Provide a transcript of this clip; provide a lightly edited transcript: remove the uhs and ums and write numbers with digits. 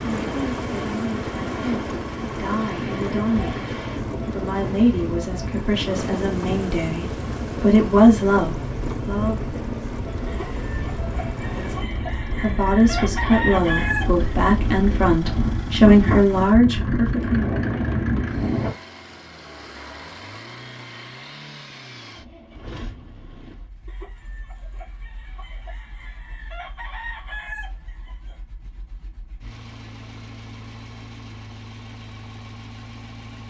He'd die in the dawning. For my lady was as capricious as a May day. But it was love. Love. Her bodice was cut low, both back and front, showing her large, perfectly